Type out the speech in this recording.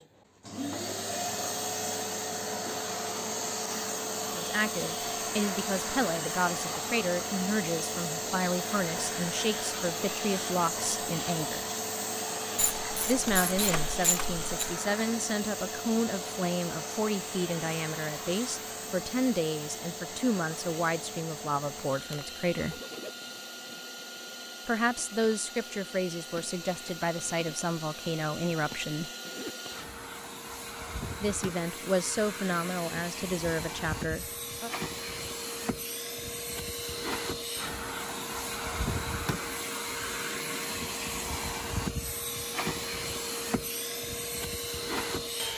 It's active, it is because Pele, the goddess of the crater, emerges from her fiery furnace and shakes her vitreous locks in anger. This mountain, in 1767, sent up a cone of flame of 40 feet in diameter at base for 10 days, and for 2 months a wide stream of lava poured from its crater. Perhaps those scripture phrases were suggested by the sight of some volcano in eruption. This event was so phenomenal as to deserve a chapter.